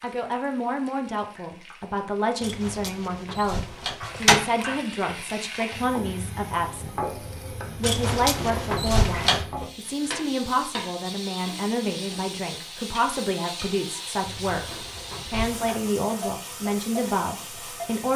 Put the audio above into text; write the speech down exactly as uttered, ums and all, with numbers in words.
I grow ever more and more doubtful about the legend concerning Monticello, who is said to have drunk such great quantities of absinthe. With his life work before one, it seems to me impossible that a man enervated by drink could possibly have produced such work, translating the old book mentioned above in order